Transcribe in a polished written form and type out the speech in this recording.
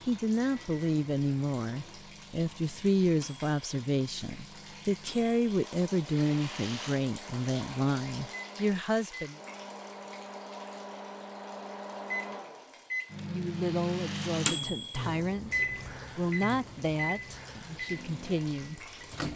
He did not believe anymore, after 3 years of observation, that Terry would ever do anything great in that line. Your husband, you little exorbitant tyrant. Will not that, she continued,